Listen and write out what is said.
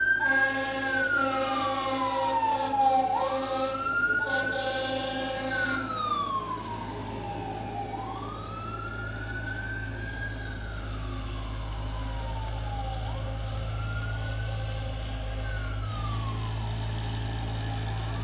(no speech)